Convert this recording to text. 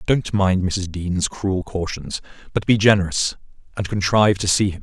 Don't mind Mrs. Dean's cruel cautions, but be generous, and contrive to see